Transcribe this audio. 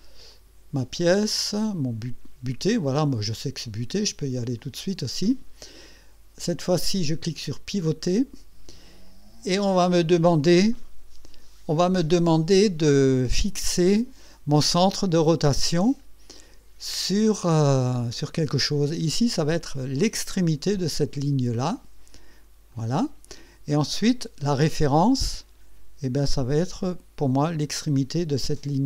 ma pièce, mon buté, voilà, moi je sais que c'est buté, je peux y aller tout de suite aussi. Cette fois-ci, je clique sur pivoter et on va me demander de fixer mon centre de rotation sur quelque chose. Ici, ça va être l'extrémité de cette ligne-là. Voilà. Et ensuite, la référence, eh bien, ça va être pour moi l'extrémité de cette ligne.